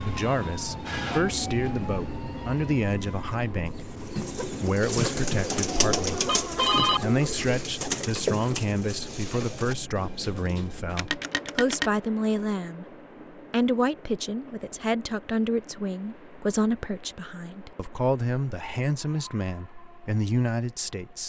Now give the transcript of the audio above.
Jarvis first steered the boat under the edge of a high bank, where it was protected partly, and they stretched the strong canvas before the first drops of rain fell. Close by them lay a lamb, and a white pigeon, with its head tucked under its wing, was on a perch behind. I've called him the handsomest man in the United States.